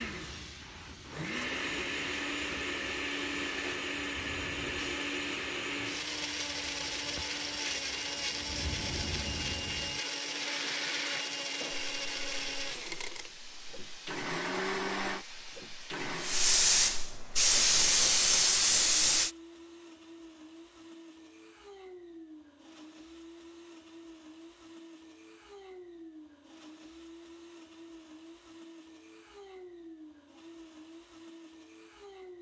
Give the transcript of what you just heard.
(no speech)